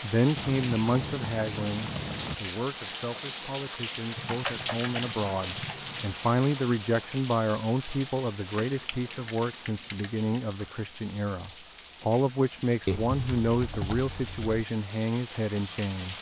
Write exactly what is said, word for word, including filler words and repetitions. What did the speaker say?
Then came the months of haggling, the work of selfish politicians both at home and abroad, and finally the rejection by our own people of the greatest piece of work since the beginning of the Christian era, all of which makes one who knows the real situation hang his head in shame.